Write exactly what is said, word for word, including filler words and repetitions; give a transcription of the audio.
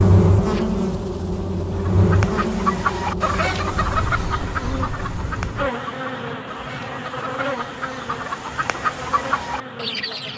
(no speech)